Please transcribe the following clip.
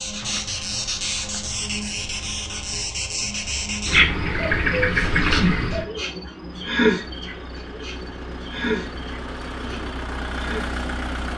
(no speech)